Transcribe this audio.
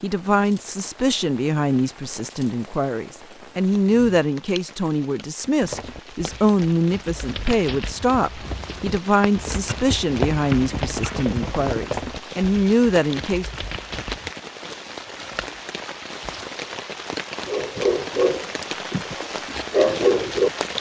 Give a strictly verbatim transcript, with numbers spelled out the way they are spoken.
He divined suspicion behind these persistent inquiries, and he knew that in case Tony were dismissed, his own munificent pay would stop. He divined suspicion behind these persistent inquiries, and he knew that in case...